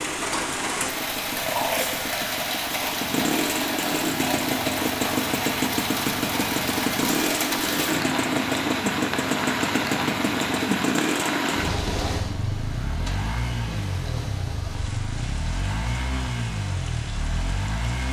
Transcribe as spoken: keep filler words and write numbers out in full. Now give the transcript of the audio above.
(no speech)